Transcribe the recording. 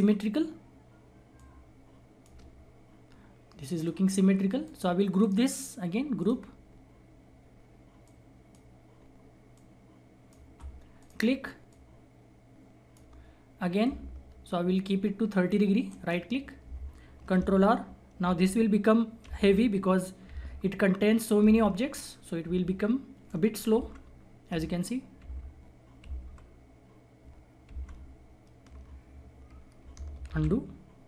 symmetrical. This is looking symmetrical. So I will group this again, group, click again. So I will keep it to 30 degree, right click, Control R. Now this will become heavy because it contains so many objects. So it will become a bit slow, as you can see. Undo.